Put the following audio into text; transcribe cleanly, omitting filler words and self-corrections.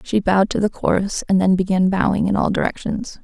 She bowed to the chorus and then began bowing in all directions.